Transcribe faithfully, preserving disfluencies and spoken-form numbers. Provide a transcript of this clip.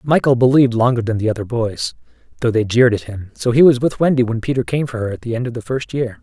Michael believed longer than the other boys, though they jeered at him, so he was with Wendy when Peter came for her at the end of the first year.